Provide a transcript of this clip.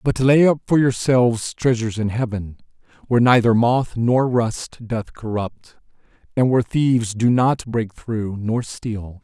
But lay up for yourselves treasures in heaven, where neither moth nor rust doth corrupt, and where thieves do not break through nor steal.